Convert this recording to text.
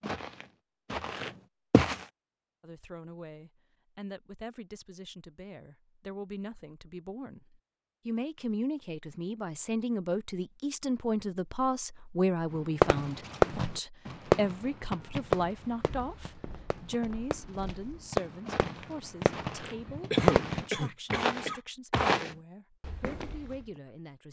other thrown away, and that with every disposition to bear, there will be nothing to be borne. You may communicate with me by sending a boat to the eastern point of the pass, where I will be found. What? Every comfort of life knocked off? Journeys, London, servants, horses, table, attractions and restrictions everywhere. Perfectly regular in that respect.